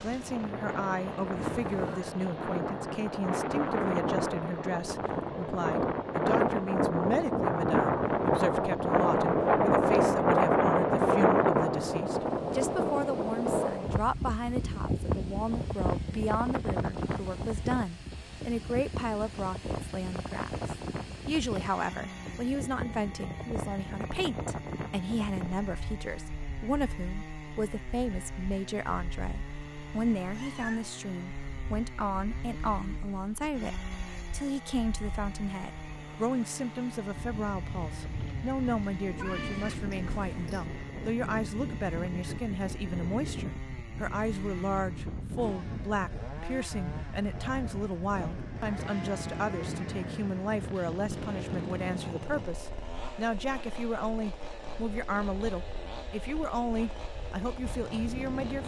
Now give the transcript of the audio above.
Glancing her eye over the figure of this new acquaintance, Katie instinctively adjusted her dress, replied, "The doctor means medically, madame," observed Captain Lawton, with a face that would have honored the funeral of the deceased. Just before the warm sun dropped behind the tops of the walnut grove beyond the river, the work was done, and a great pile of rockets lay on the grass. Usually, however, when he was not inventing, he was learning how to paint, and he had a number of teachers, one of whom was the famous Major Andre. When there, he found the stream, went on and on alongside of it, till he came to the fountainhead. Growing symptoms of a febrile pulse. No, my dear George, you must remain quiet and dumb, though your eyes look better and your skin has even a moisture. Her eyes were large, full, black, piercing, and at times a little wild, times unjust to others to take human life where a less punishment would answer the purpose. Now, Jack, if you were only... Move your arm a little. If you were only... I hope you feel easier, my dear